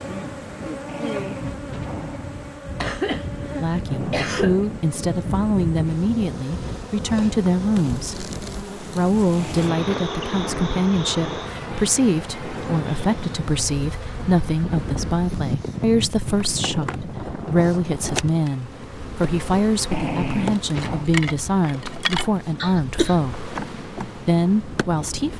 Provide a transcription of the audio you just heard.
Lacking, who, instead of following them immediately, returned to their rooms. Raoul, delighted at the Count's companionship, perceived, or affected to perceive, nothing of this byplay. Fires the first shot, rarely hits his man, for he fires with the apprehension of being disarmed before an armed foe. Then, whilst he